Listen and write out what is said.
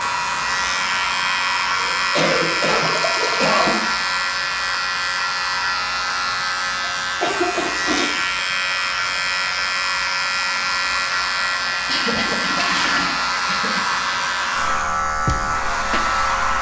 (no speech)